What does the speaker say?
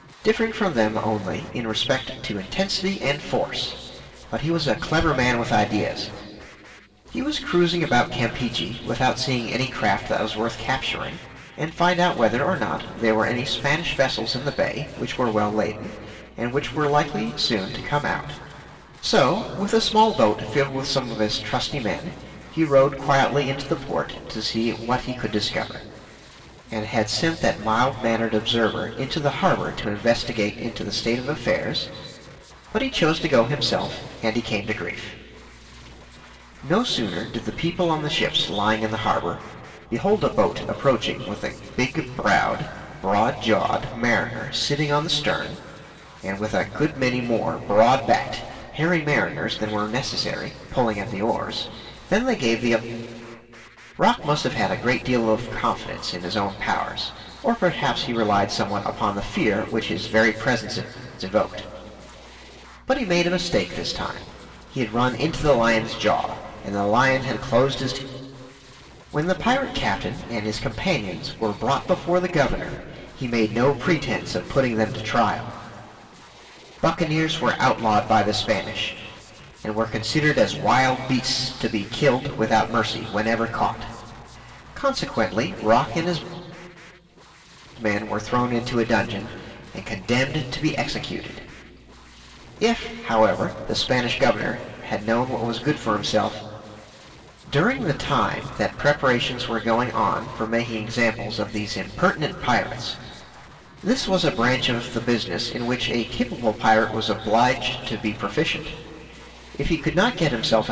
differing from them only in respect to intensity and force. But he was a clever man with ideas. He was cruising about Campeche without seeing any craft that was worth capturing, and find out whether or not there were any Spanish vessels in the bay which were well laden, and which were likely soon to come out. So, with a small boat filled with some of his trusty men, he rowed quietly into the port to see what he could discover, and had sent that mild-mannered observer into the harbor to investigate into the state of affairs, but he chose to go himself, and he came to grief. No sooner did the people on the ships lying in the harbor behold a boat approaching with a big-browed, broad-jawed mariner sitting on the stern, and with a good many more broad-backed, hairy mariners than were necessary, pulling at the oars, then they gave the Rock must have had a great deal of confidence in his own powers, or perhaps he relied somewhat upon the fear which his very presence evoked. But he made a mistake this time. He had run into the lion's jaw, and the lion had closed his teeth. When the pirate captain and his companions were brought before the governor, he made no pretense of putting them to trial. Buccaneers were outlawed by the Spanish, and were considered as wild beasts to be killed without mercy whenever caught. Consequently, Rock and his men were thrown into a dungeon and condemned to be executed. If, however, the Spanish governor had known what was good for himself, during the time that preparations were going on for making examples of these impertinent pirates, this was a branch of the business in which a capable pirate was obliged to be proficient. If he could not get himself